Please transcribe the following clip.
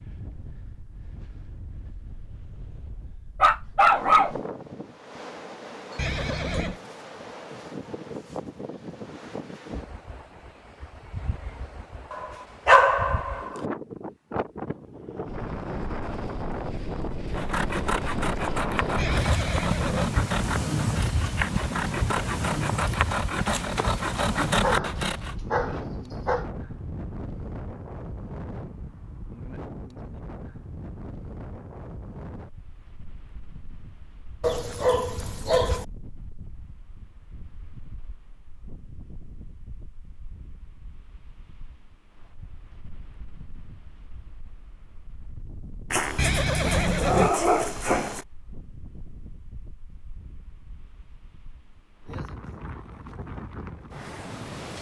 (no speech)